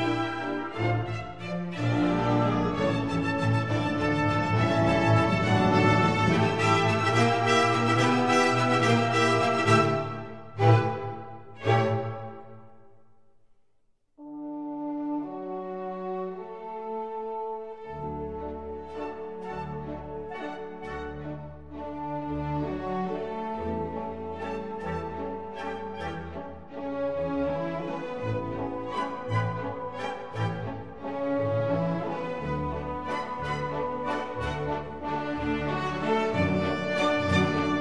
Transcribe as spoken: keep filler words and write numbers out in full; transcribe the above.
(no speech)